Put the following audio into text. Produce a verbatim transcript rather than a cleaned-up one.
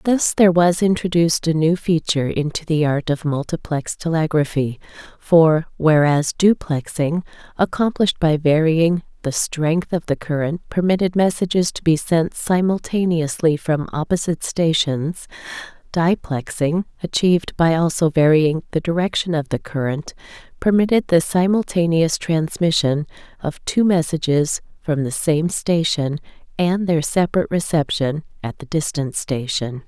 Thus, there was introduced a new feature into the art of multiplex telegraphy, for whereas duplexing, accomplished by varying the strength of the current, permitted messages to be sent simultaneously from opposite stations, diplexing, achieved by also varying the direction of the current, permitted the simultaneous transmission of two messages from the same station and their separate reception at the distant station.